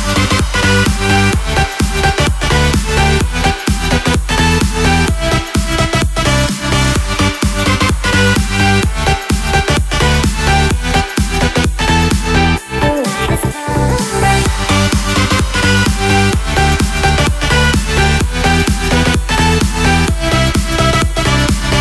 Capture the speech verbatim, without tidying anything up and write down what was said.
(no speech)